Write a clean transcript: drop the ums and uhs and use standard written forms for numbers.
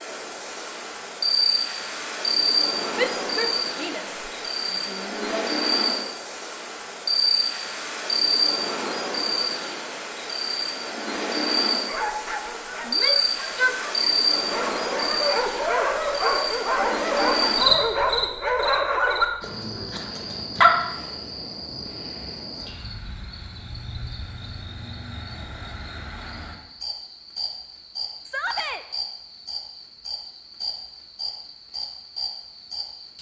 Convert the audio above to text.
Mr. Penis.